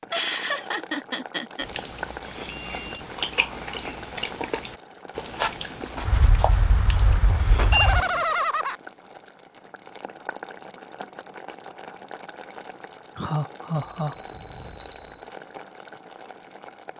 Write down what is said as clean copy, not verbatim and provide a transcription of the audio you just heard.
Ha ha ha.